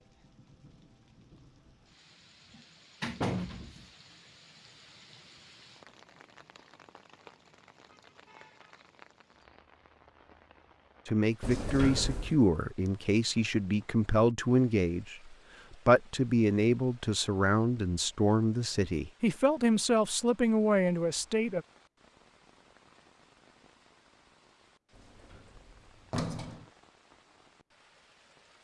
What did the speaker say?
To make victory secure in case he should be compelled to engage, but to be enabled to surround and storm the city. He felt himself slipping away into a state of